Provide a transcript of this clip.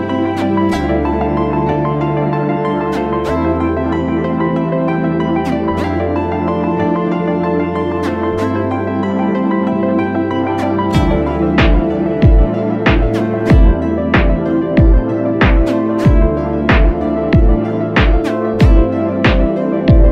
(no speech)